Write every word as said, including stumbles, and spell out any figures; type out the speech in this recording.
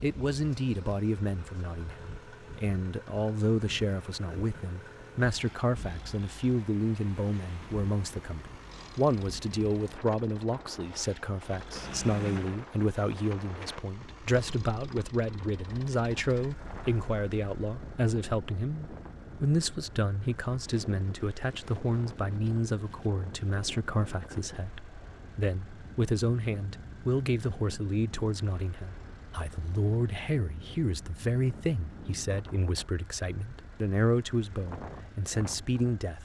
It was indeed a body of men from Nottingham, and although the sheriff was not with them, Master Carfax and a few of the Lincoln bowmen were amongst the company. One was to deal with Robin of Locksley, said Carfax, snarlingly, and without yielding his point. Dressed about with red ribbons, I trow? Inquired the outlaw, as if helping him. When this was done, he caused his men to attach the horns by means of a cord to Master Carfax's head. Then, with his own hand, Will gave the horse a lead towards Nottingham. "By the Lord Harry, here is the very thing," he said in whispered excitement. An arrow to his bow, and sent speeding death